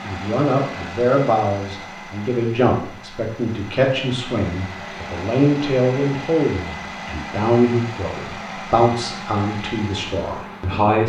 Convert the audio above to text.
You run up with bare boughs and give a jump, expecting to catch and swing, with a lame tailwind holding, and down you go, bounce onto the straw. High